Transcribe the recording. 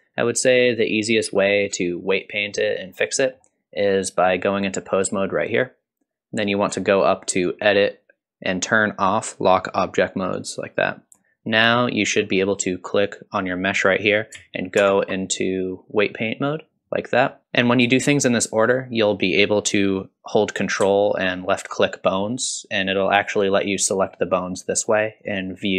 I would say the easiest way to weight paint it and fix it is by going into pose mode right here. And then you want to go up to edit and turn off lock object modes like that. Now you should be able to click on your mesh right here and go into weight paint mode like that. And when you do things in this order, you'll be able to hold control and left click bones, and it'll actually let you select the bones this way and view